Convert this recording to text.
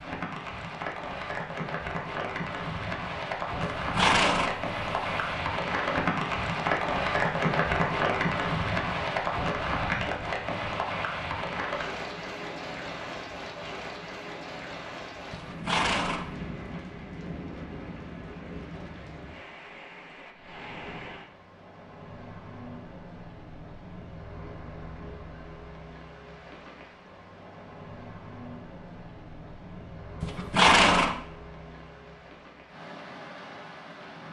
(no speech)